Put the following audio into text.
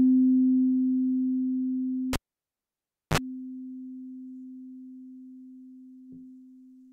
(no speech)